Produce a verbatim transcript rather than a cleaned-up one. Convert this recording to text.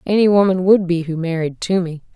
Any woman would be who married Toomey.